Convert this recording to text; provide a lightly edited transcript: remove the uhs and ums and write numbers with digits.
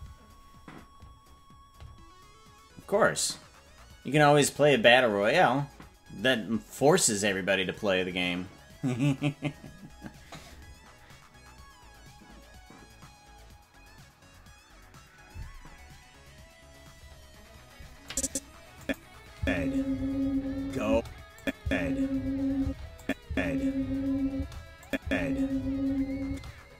Of course. You can always play a battle royale that forces everybody to play the game. Go ahead.